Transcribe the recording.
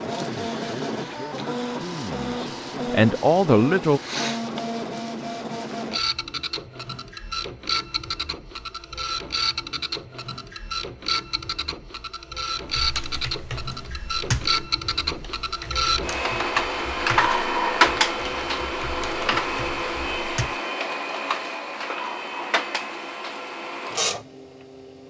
And all the little